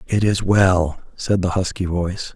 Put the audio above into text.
"It is well," said the husky voice.